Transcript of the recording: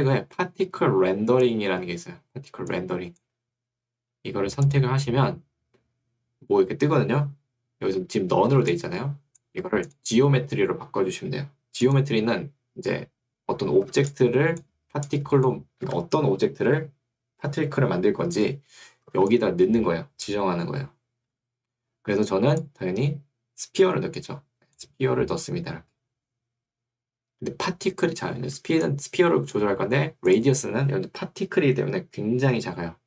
이거에 파티클 렌더링이라는 게 있어요. 파티클 렌더링. 이거를 선택을 하시면 뭐 이렇게 뜨거든요. 여기서 지금 넌으로 돼 있잖아요. 이거를 지오메트리로 바꿔주시면 돼요. 지오메트리는 이제 어떤 오브젝트를 파티클로, 그러니까 어떤 오브젝트를 파티클을 만들 건지 여기다 넣는 거예요. 지정하는 거예요. 그래서 저는 당연히 스피어를 넣겠죠. 스피어를 넣습니다. 근데 파티클이 작아요. 스피어를 조절할 건데 레디어스는 파티클이기 때문에 굉장히 작아요.